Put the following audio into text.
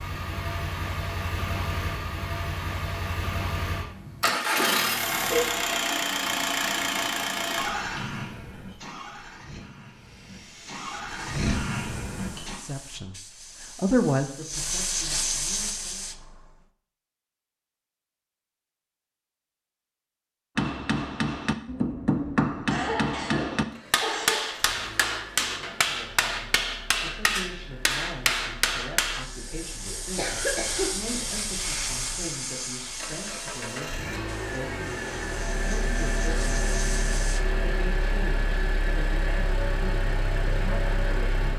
Perception. Otherwise, the perception.